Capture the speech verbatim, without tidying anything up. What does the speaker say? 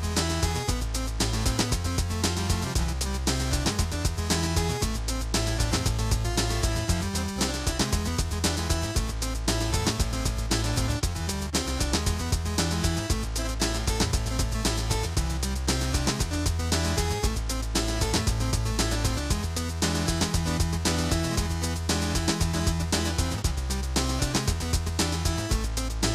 (no speech)